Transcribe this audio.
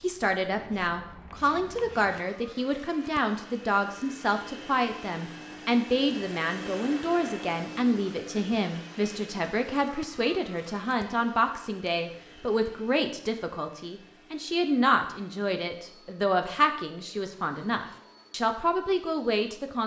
He started up now, calling to the gardener that he would come down to the dogs himself to quiet them, and bade the man go indoors again and leave it to him. Mr. Tebrick had persuaded her to hunt on Boxing Day, but with great difficulty, and she had not enjoyed it, though of hacking she was fond enough. "I shall probably go away to the